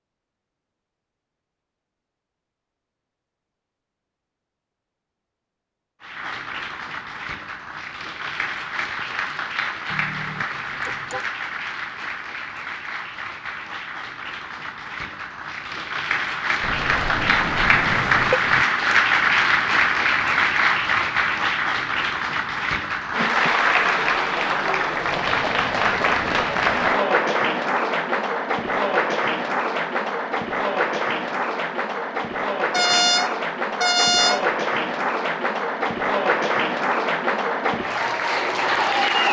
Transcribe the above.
(no speech)